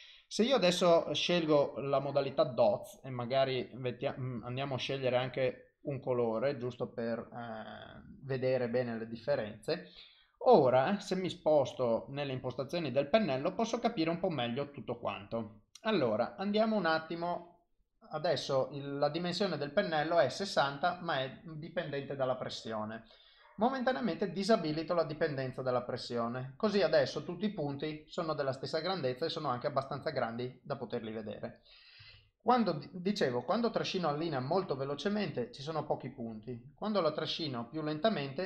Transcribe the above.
Se io adesso scelgo la modalità dots e magari andiamo a scegliere anche un colore, giusto per vedere bene le differenze, ora se mi sposto nelle impostazioni del pennello posso capire un po' meglio tutto quanto. Allora andiamo un attimo, adesso la dimensione del pennello è 60 ma è dipendente dalla pressione. Momentaneamente disabilito la dipendenza dalla pressione, così adesso tutti i punti sono della stessa grandezza e sono anche abbastanza grandi da poterli vedere. Quando trascino la linea molto velocemente ci sono pochi punti, quando la trascino più lentamente